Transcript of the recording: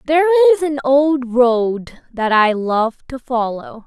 There is an old road that I love to follow.